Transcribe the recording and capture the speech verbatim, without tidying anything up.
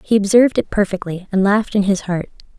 He observed it perfectly and laughed in his heart.